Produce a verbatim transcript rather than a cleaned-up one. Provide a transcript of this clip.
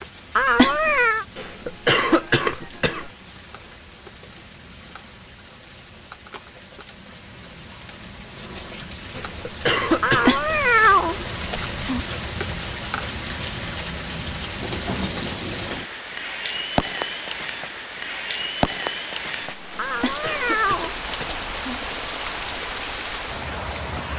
(no speech)